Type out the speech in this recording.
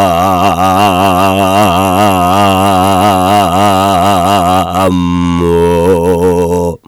(no speech)